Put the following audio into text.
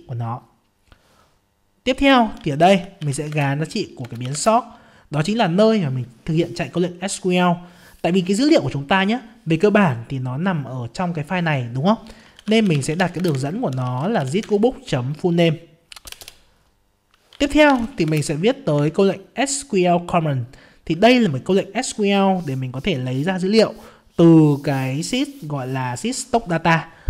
của nó. Tiếp theo thì ở đây mình sẽ gán giá trị của cái biến sort. Đó chính là nơi mà mình thực hiện chạy câu lệnh SQL. Tại vì cái dữ liệu của chúng ta nhé, về cơ bản thì nó nằm ở trong cái file này đúng không? Nên mình sẽ đặt cái đường dẫn của nó là zcobook.fullname. Tiếp theo thì mình sẽ viết tới câu lệnh SQL command. Thì đây là một câu lệnh SQL để mình có thể lấy ra dữ liệu từ cái sheet gọi là sheet stock data.